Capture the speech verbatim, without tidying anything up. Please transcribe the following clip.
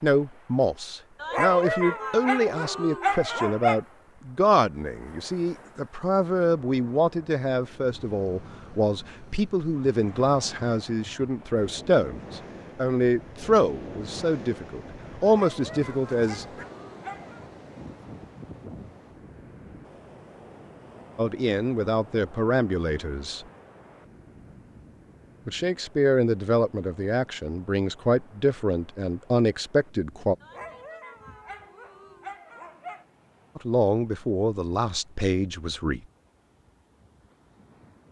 No, moss. Now, if you'd only asked me a question about gardening, you see, the proverb we wanted to have, first of all, was people who live in glass houses shouldn't throw stones. Only throw was so difficult, almost as difficult as out in without their perambulators. But Shakespeare, in the development of the action, brings quite different and unexpected qualities. Not long before the last page was reached.